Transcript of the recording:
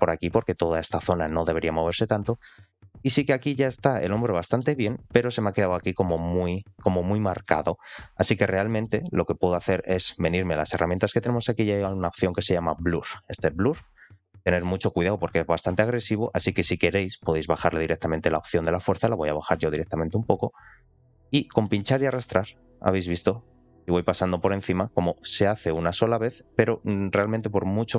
por aquí porque toda esta zona no debería moverse tanto. Y sí que aquí ya está el hombro bastante bien, pero se me ha quedado aquí como muy marcado. Así que realmente lo que puedo hacer es venirme a las herramientas que tenemos aquí y hay una opción que se llama Blur. Este Blur, tener mucho cuidado porque es bastante agresivo, así que si queréis podéis bajarle directamente la opción de la fuerza. La voy a bajar yo directamente un poco. Y con pinchar y arrastrar, habéis visto, y voy pasando por encima, como se hace una sola vez, pero realmente por mucho